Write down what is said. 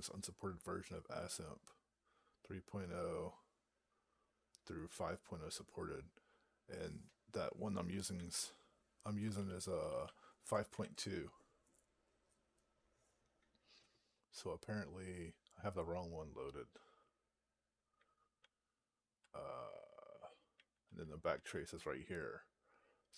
this unsupported version of ASIMP 3.0 through 5.0 supported, and that one I'm using is a 5.2. So apparently I have the wrong one loaded. And then the backtrace is right here.